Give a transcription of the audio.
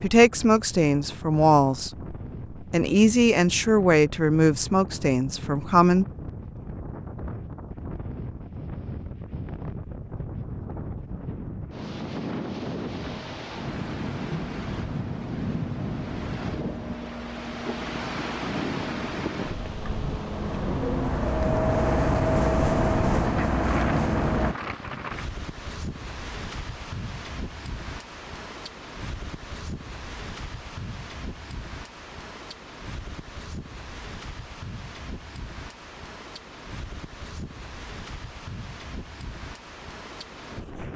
To take smoke stains from walls. An easy and sure way to remove smoke stains from common